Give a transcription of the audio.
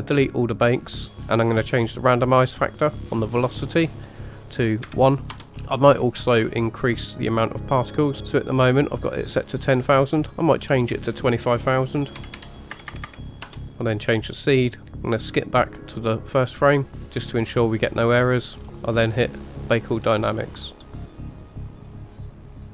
delete all the banks, and I'm going to change the randomize factor on the velocity to 1. I might also increase the amount of particles. So at the moment I've got it set to 10,000. I might change it to 25,000. I'll then change the seed. I'm going to skip back to the first frame just to ensure we get no errors. I'll then hit Bakal Dynamics.